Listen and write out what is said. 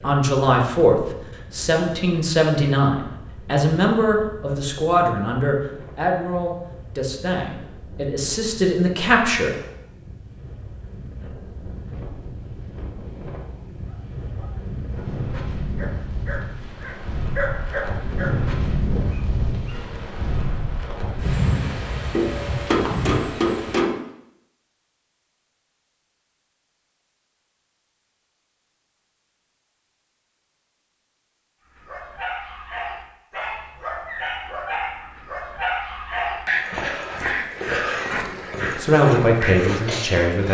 On July 4, 1779, as a member of the squadron under Admiral D'Estaing, it assisted in the capture surrounded by tables and chairs with